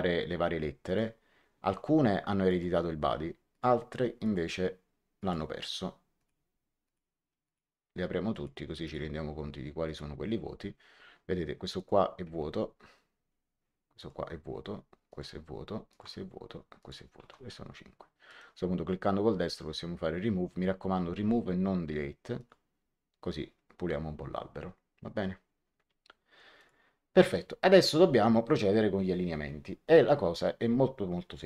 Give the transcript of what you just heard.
le varie lettere, alcune hanno ereditato il body, altre invece l'hanno perso. Li apriamo tutti così ci rendiamo conto di quali sono quelli voti. Vedete, questo qua è vuoto, questo qua è vuoto, questo è vuoto, questo è vuoto, questo è vuoto, e sono 5. A questo punto cliccando col destro possiamo fare remove, mi raccomando remove e non delete, così puliamo un po' l'albero, va bene? Perfetto, adesso dobbiamo procedere con gli allineamenti e la cosa è molto molto semplice.